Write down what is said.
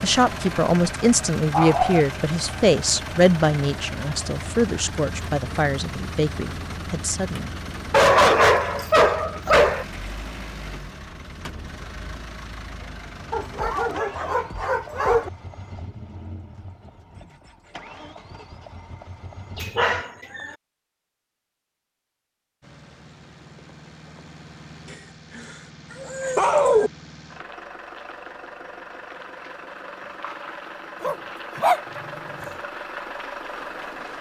The shopkeeper almost instantly reappeared, but his face, red by nature and still further scorched by the fires of the bakery, had suddenly...